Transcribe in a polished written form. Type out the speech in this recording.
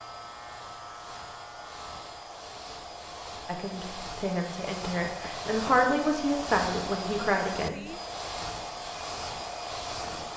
beckoned to him to enter, and hardly was he inside when he cried again.